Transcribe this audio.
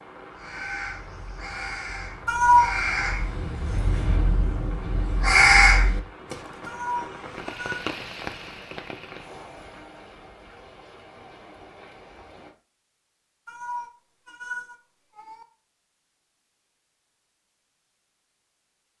(no speech)